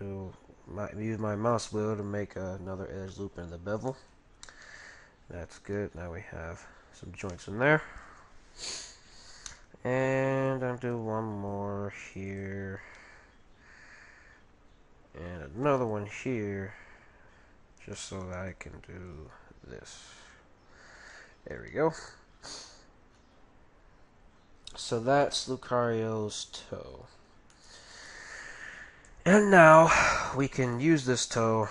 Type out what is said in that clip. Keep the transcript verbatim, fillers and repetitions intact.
to my, use my mouse wheel to make uh, another edge loop in the bevel. That's good. Now we have some joints in there. And I'll do one more here. And another one here. Just so that I can do this. There we go. So that's Lucario's toe. And now we can use this toe